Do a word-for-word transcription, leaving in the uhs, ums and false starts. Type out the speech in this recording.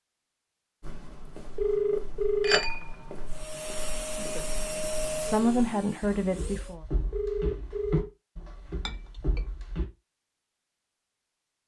Some of them hadn't heard of it before.